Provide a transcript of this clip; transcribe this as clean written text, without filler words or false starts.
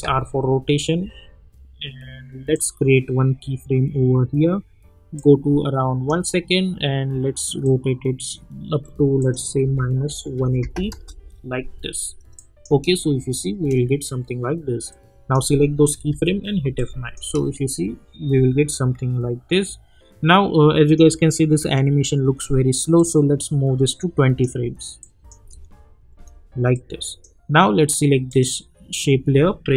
R for rotation, and let's create one keyframe over here. Go to around 1 second and let's rotate it up to, let's say, -180, like this. Okay, so if you see, we will get something like this. Now select those keyframe and hit F9. So if you see, we will get something like this. Now as you guys can see, this animation looks very slow, so let's move this to 20 frames like this. Now let's select this shape layer,